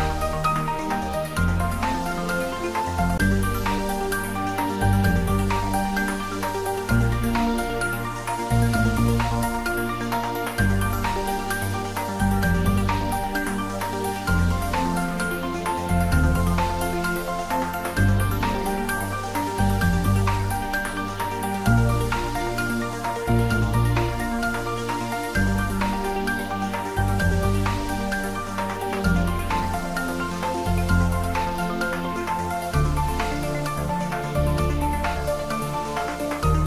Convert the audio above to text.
(no speech)